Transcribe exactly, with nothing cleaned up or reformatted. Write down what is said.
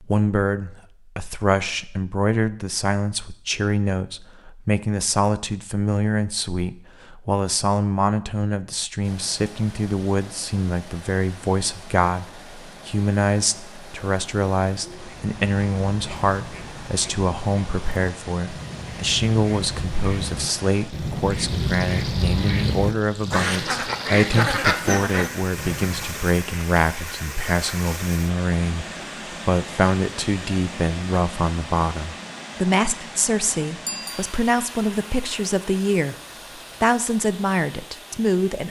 One bird, a thrush, embroidered the silence with cheery notes, making the solitude familiar and sweet, while the solemn monotone of the stream sifting through the woods seemed like the very voice of God, humanized, terrestrialized, and entering one's heart as to a home prepared for it. The shingle was composed of slate, quartz, and granite, named in the order of abundance. I attempt to put forward it where it begins to break in rapids and passing over the moraine, but found it too deep and rough on the bottom. The Masked Circe was pronounced one of the pictures of the year. Thousands admired it, smooth and